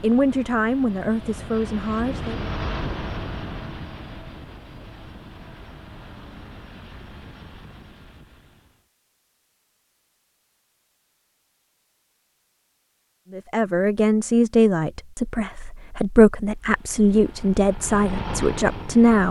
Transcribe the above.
In wintertime, when the earth is frozen hard, if ever again sees daylight, the breath had broken that absolute and dead silence which up to now